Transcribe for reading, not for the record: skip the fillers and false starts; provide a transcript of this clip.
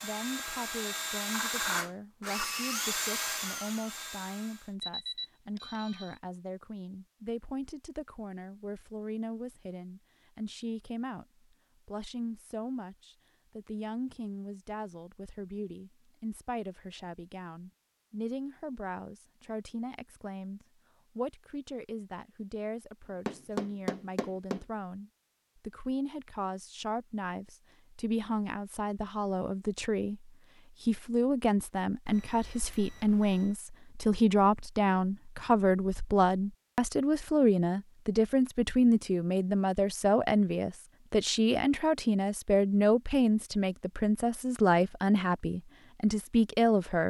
Then the populace stormed the tower, rescued the sick and almost dying princess, and crowned her as their queen. They pointed to the corner where Florina was hidden, and she came out, blushing so much that the young king was dazzled with her beauty, in spite of her shabby gown. Knitting her brows, Troutina exclaimed, "What creature is that who dares approach so near my golden throne?" The queen had caused sharp knives to be hung outside the hollow of the tree. He flew against them and cut his feet and wings, till he dropped down, covered with blood. Casted with Florina, the difference between the two made the mother so envious that she and Troutina spared no pains to make the princess's life unhappy, and to speak ill of her